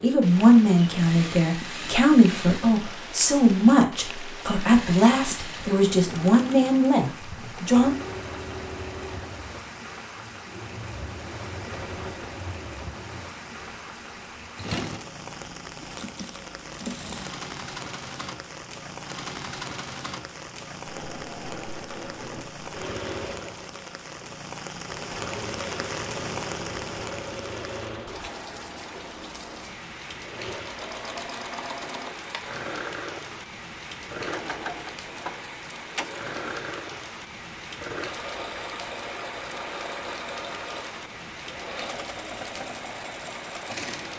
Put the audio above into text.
Even one man counted there, counted for, so much, for at the last there was just one man left, drunk.